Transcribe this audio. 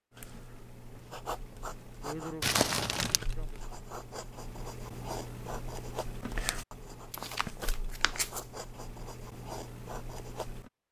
(no speech)